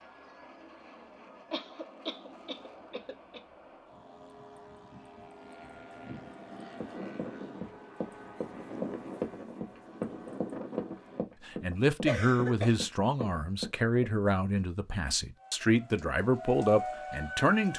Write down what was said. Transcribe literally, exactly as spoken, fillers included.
and lifting her with his strong arms, carried her out into the passage street. The driver pulled up, and turning